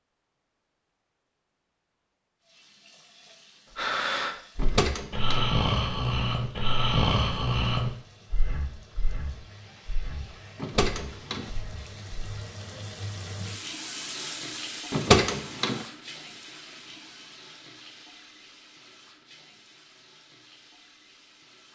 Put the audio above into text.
(no speech)